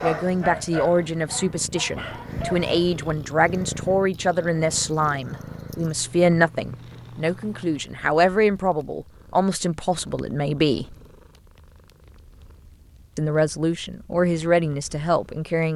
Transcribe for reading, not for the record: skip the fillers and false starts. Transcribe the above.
We're going back to the origin of superstition, to an age when dragons tore each other in their slime. We must fear nothing. No conclusion, however improbable, almost impossible it may be. In the resolution, or his readiness to help in carrying